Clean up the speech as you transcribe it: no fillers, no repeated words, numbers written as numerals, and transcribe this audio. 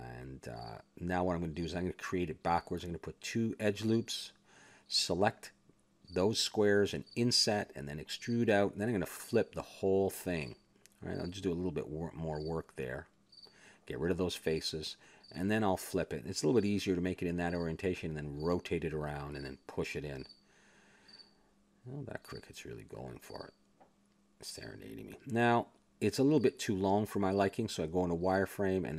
And now what I'm going to do is I'm going to create it backwards. I'm going to put 2 edge loops, select those squares and inset, and then extrude out. And then I'm going to flip the whole thing. All right, I'll just do a little bit more work there. Get rid of those faces, and then I'll flip it. It's a little bit easier to make it in that orientation, and then rotate it around, and then push it in. Oh, that cricket's really going for it. Serenading me. Now, it's a little bit too long for my liking, so I go into wireframe, and